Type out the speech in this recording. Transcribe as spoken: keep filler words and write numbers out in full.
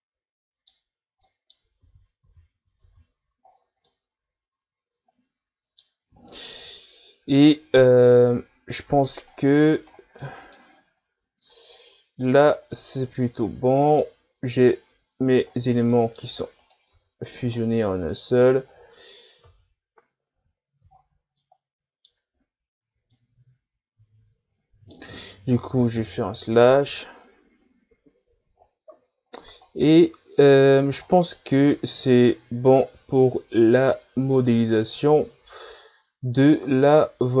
Et euh, je pense que là c'est plutôt bon. J'ai mes éléments qui sont fusionnés en un seul. Du coup, je fais un slash. Et euh, je pense que c'est bon pour la modélisation de la voie.